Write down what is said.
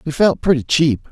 We felt pretty cheap.